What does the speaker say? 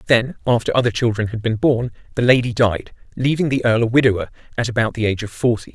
Then, after other children had been born, the lady died, leaving the Earl a widower at about the age of 40.